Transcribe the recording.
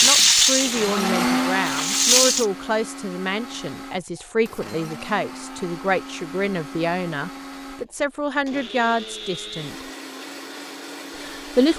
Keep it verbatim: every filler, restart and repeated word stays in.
not through the ornamental grounds, nor at all close to the mansion, as is frequently the case, to the great chagrin of the owner, but several hundred yards distant. The little